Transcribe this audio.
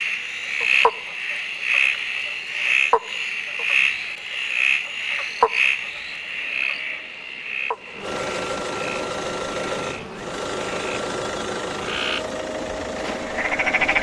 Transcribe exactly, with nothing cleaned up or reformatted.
(no speech)